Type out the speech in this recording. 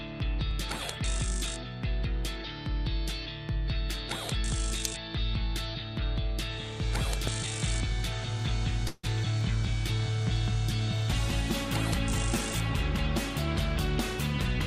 (no speech)